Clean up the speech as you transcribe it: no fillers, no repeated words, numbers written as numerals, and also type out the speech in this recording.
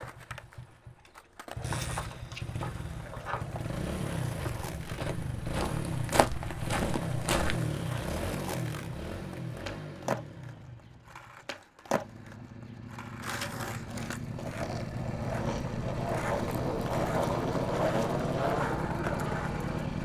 (no speech)